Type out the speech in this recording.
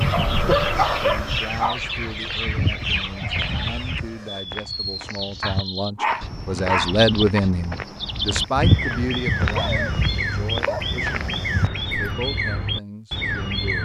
Guys for the early afternoon from digestible small-town lunch was as lead within him. Despite the beauty of the land and the joy of pushing, they both had things to endure.